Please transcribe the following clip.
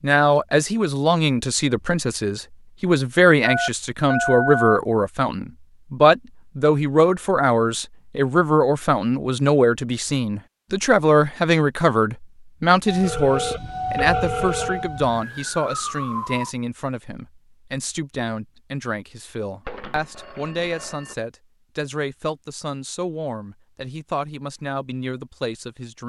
Now, as he was longing to see the princesses, he was very anxious to come to a river or a fountain. But, though he rode for hours, a river or fountain was nowhere to be seen. The traveler, having recovered, mounted his horse, and at the first streak of dawn he saw a stream dancing in front of him, and stooped down and drank his fill. Last, one day at sunset, Desiree felt the sun so warm that he thought he must now be near the place of his dream.